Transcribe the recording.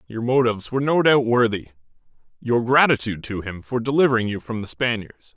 Your motives were no doubt worthy. Your gratitude to him for delivering you from the Spaniards